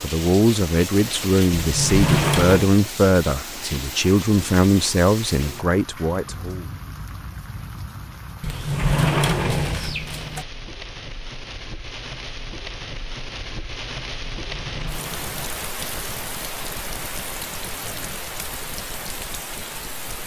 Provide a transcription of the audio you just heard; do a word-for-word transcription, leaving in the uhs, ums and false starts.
The walls of Edred's room receded further and further, till the children found themselves in a great white hall.